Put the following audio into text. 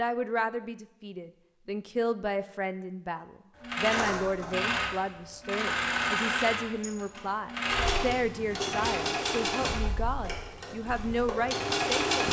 I would rather be defeated than killed by a friend in battle." Then my Lord Yvain's blood was stirred, as he said to him in reply, "Fair dear sire, so help me God, you have no right to say so.